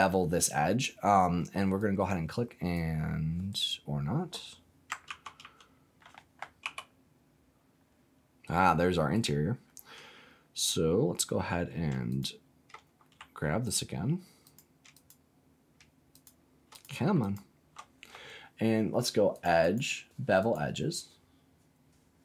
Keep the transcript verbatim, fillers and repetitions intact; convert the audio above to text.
bevel this edge. Um, and we're going to go ahead and click and, or not. Ah, there's our interior. So let's go ahead and grab this again. Come on. And let's go edge, bevel edges.